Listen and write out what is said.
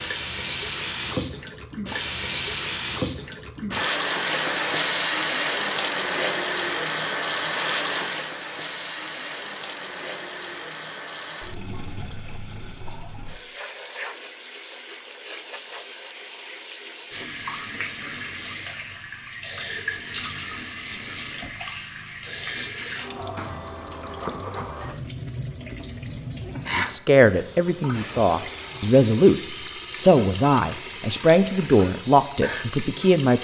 Scared at everything he saw, resolute. So was I. I sprang to the door, locked it, and put the key in my